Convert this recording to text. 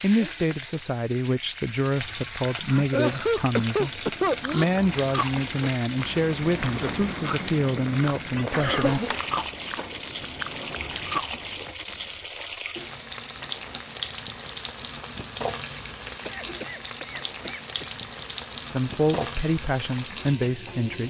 In this state of society, which the jurists have called negative communism, man draws near to man and shares with him the fruits of the field and the milk and the flesh of animals. Them full of petty passions and base intrigue.